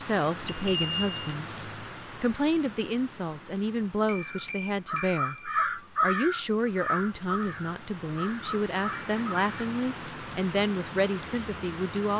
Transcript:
herself to pagan husbands, complained of the insults and even blows which they had to bear. "Are you sure your own tongue is not to blame?" she would ask them laughingly, and then with ready sympathy would do all